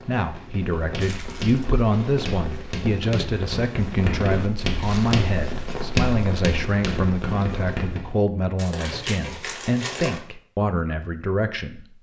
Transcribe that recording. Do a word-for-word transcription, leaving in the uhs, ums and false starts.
"Now," he directed, "you put on this one." He adjusted a second contrivance upon my head, smiling as I shrank from the contact of the cold metal on my skin. "And think!" Water in every direction.